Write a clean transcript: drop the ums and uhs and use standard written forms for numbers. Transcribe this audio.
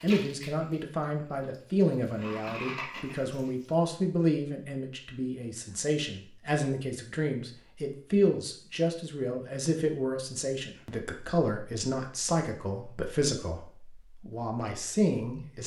Images cannot be defined by the feeling of unreality, because when we falsely believe an image to be a sensation, as in the case of dreams, it feels just as real as if it were a sensation. That the color is not psychical but physical, while my seeing is